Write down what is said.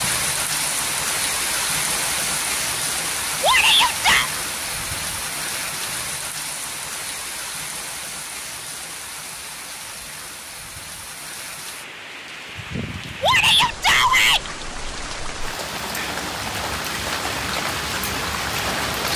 What are you doing? What are you doing?